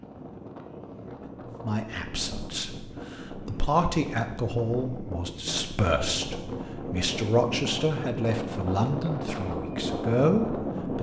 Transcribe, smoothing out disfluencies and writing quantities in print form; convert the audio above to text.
My absence. The party at the hall was dispersed. Mr. Rochester had left for London 3 weeks ago.